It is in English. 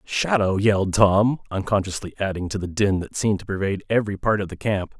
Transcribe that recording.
"Shadow!" yelled Tom, unconsciously adding to the din that seemed to pervade every part of the camp.